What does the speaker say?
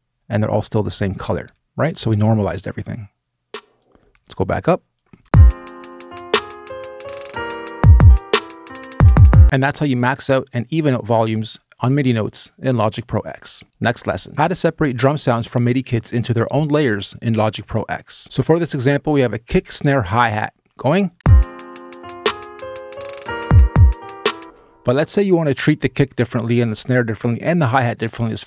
and they're all still the same color, right? So we normalized everything. Let's go back up. And that's how you max out and even out volumes on MIDI notes in Logic Pro X. Next lesson, how to separate drum sounds from MIDI kits into their own layers in Logic Pro X. So for this example, we have a kick, snare, hi-hat going. But let's say you want to treat the kick differently and the snare differently and the hi-hat differently